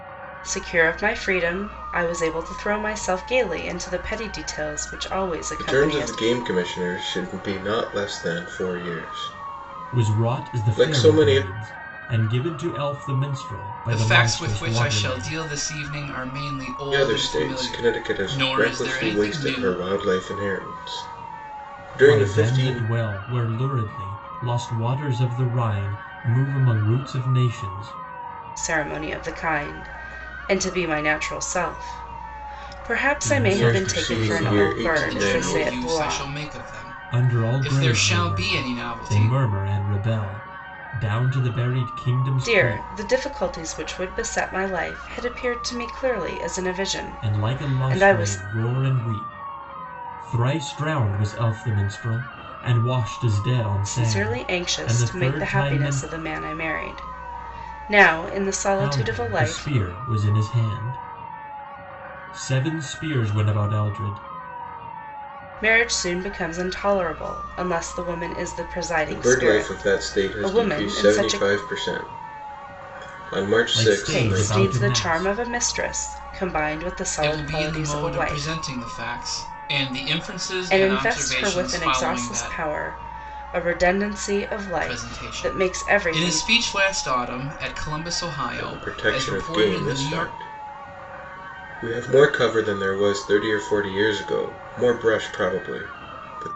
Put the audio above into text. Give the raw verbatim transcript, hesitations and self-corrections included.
Secure of my freedom, I was able to throw myself gaily into the petty details which always accompany us. The terms of the game commissioner should be not less than four years. Was wrought as the like so many and given to Elf the minstrel by the, the facts with which I shall deal this evening are mainly old and other states, familiar. Connecticut has Nor recklessly wasted new. her wildlife inheritance. During the fifteenth well, where luridly lost waters of the Rhine move among roots of nations. Ceremony of the kind, and to be my natural self. Perhaps I may have been taken for an old bird, as they say at Blois. Under all if there shall be any novelty, they murmur and rebel, down to the buried kingdoms. Dear, the difficulties which would beset my life had appeared to me clearly as in a vision, and like a lost and I was roar and weep. Thrice drowned was Elf the minstrel, and washed as dead on sand. Sincerely anxious to make the happiness of the man I married. Now, in the solitude Aldred, of a life, a spear was in his hand. Seven spears went about Aldred. Marriage soon becomes intolerable unless the woman is the presiding the bird spirit. Life of that state has decreased seventy-five percent. On March sixth, case needs the charm of a mistress combined with the solid qualities of a wife, presenting the facts and the inferences and, and invests her with an exhaustless power, a redundancy of life that makes everything. In his speech last autumn at Columbus, Ohio, as reported in the New York. We have more cover than there was thirty or forty years ago, more brush probably,